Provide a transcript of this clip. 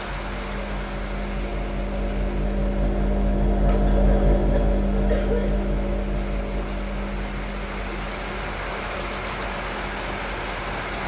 (no speech)